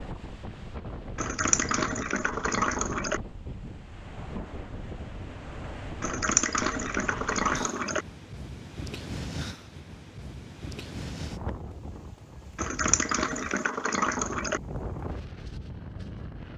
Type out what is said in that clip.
(no speech)